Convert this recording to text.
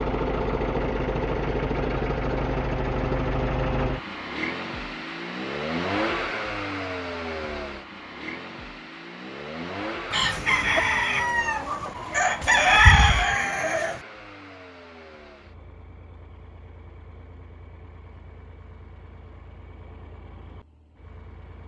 (no speech)